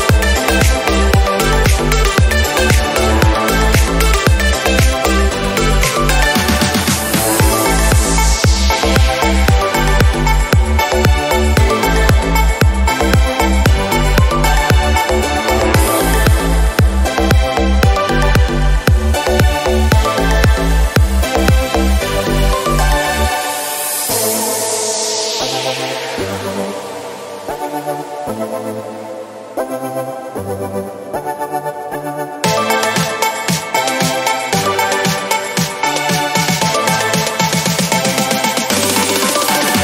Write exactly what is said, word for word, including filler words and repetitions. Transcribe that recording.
(no speech)